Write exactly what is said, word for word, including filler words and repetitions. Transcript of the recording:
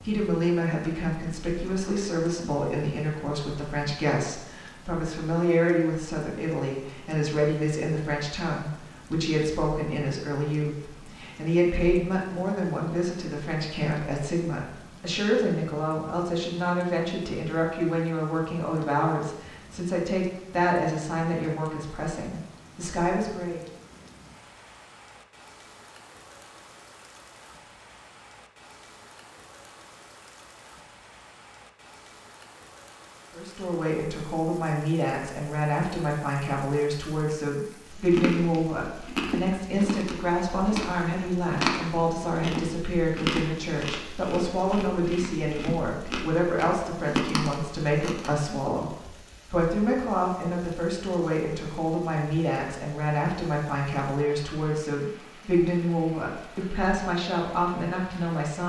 Peter Malema had become conspicuously serviceable in the intercourse with the French guests, from his familiarity with southern Italy and his readiness in the French tongue, which he had spoken in his early youth. And he had paid more than one visit to the French camp at Sigma. Assuredly, Niccolo, else I should not have ventured to interrupt you when you are working out of hours, since I take that as a sign that your work is pressing. The sky was gray. First doorway and took hold of my meat axe and ran after my fine cavaliers towards the Vigna Nuova. The next instant, the grasp on his arm had relaxed, and Baldassare had disappeared within the church. But we'll swallow no Medici anymore, whatever else the French king wants to make us swallow. So I threw my cloth in at the first doorway and took hold of my meat axe and ran after my fine cavaliers towards the Vigna Nuova. We passed my shop often enough to know my son.